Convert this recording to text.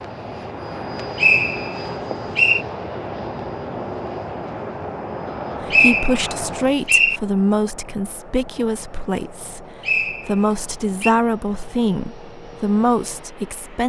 He pushed straight for the most conspicuous place, the most desirable thing, the most expensive